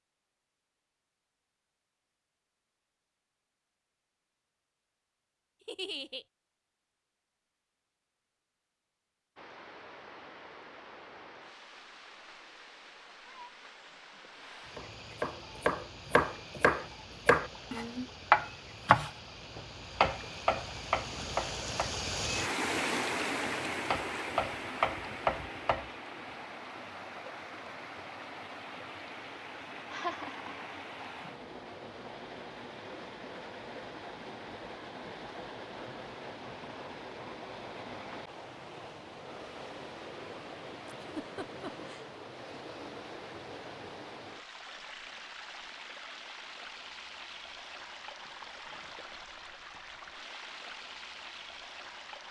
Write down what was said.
(no speech)